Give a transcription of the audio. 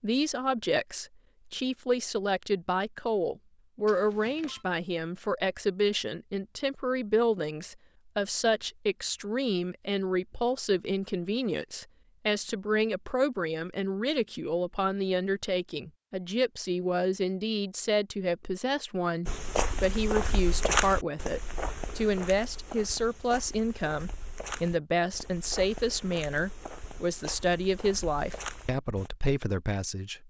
These objects, chiefly selected by Cole, were arranged by him for exhibition in temporary buildings of such extreme and repulsive inconvenience as to bring opprobrium and ridicule upon the undertaking. A gypsy was indeed said to have possessed one, but he refused to part with it. To invest his surplus income in the best and safest manner was the study of his life. Capital to pay for their passage.